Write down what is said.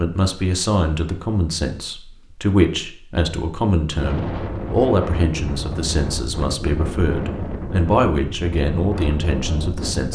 it must be assigned to the common sense, to which, as to a common term, all apprehensions of the senses must be referred, and by which again all the intentions of the senses